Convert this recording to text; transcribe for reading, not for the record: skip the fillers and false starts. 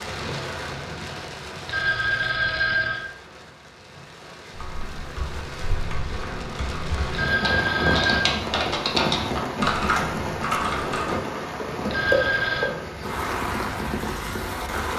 (no speech)